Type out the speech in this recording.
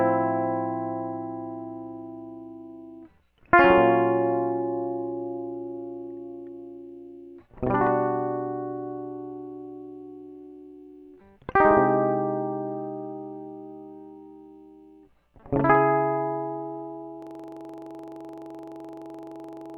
(no speech)